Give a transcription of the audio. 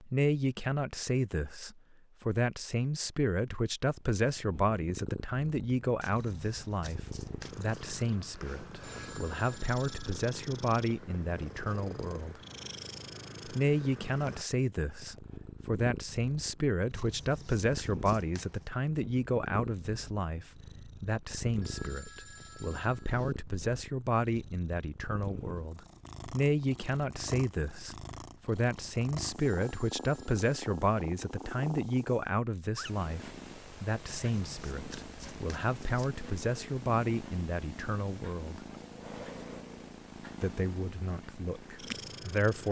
Nay, ye cannot say this, for that same Spirit which doth possess your bodies at the time that ye go out of this life, that same Spirit will have power to possess your body in that eternal world. Nay, ye cannot say this, for that same Spirit which doth possess your bodies at the time that ye go out of this life, that same Spirit will have power to possess your body in that eternal world. Nay, ye cannot say this, for that same Spirit which doth possess your bodies at the time that ye go out of this life, that same Spirit will have power to possess your body in that eternal world. That they would not look. Therefore